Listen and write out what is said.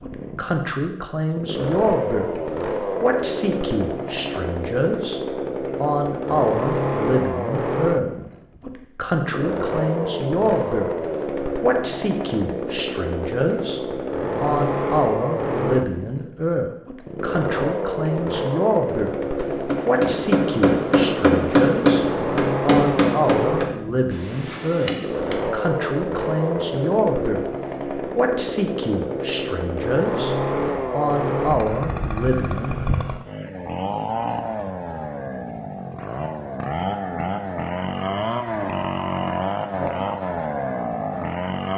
What country claims your birth? What seek ye, strangers, on our Libyan earth? What country claims your birth? What seek ye, strangers, on our Libyan earth? What country claims your birth? What seek ye, strangers, on our Libyan earth? What country claims your birth? What seek ye, strangers, on our Libyan earth?